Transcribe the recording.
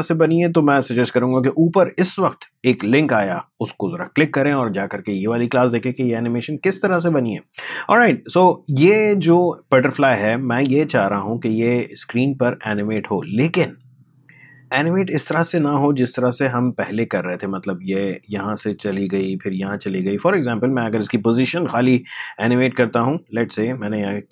से बनी है, तो मैं सजेस्ट करूंगा कि ऊपर इस वक्त एक लिंक आया, उसको जरा क्लिक करें और जाकर के ये वाली क्लास देखें कि ये एनिमेशन किस तरह से बनी है। ऑलराइट, सो ये जो बटरफ्लाई है, मैं ये चाह रहा हूं कि ये स्क्रीन पर एनिमेट हो, लेकिन एनिमेट इस तरह से ना हो जिस तरह से हम पहले कर रहे थे। मतलब ये यहाँ से चली गई, फिर यहाँ चली गई। फॉर एग्जांपल मैं अगर इसकी पोजीशन खाली एनिमेट करता हूँ, लेट्स से मैंने यहाँ